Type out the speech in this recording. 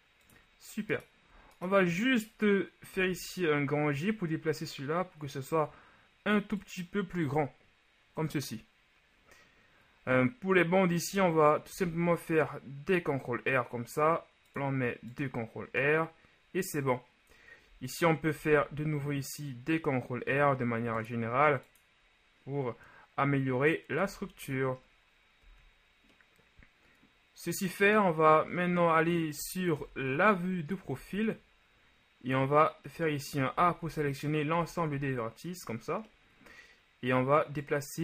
Super. On va juste faire ici un grand G pour déplacer celui-là pour que ce soit un tout petit peu plus grand, comme ceci. Pour les bandes ici, on va tout simplement faire des CTRL R comme ça. Là, on met des CTRL R et c'est bon. Ici, on peut faire de nouveau ici des CTRL R de manière générale pour améliorer la structure. Ceci fait, on va maintenant aller sur la vue de profil et on va faire ici un A pour sélectionner l'ensemble des vertices comme ça et on va déplacer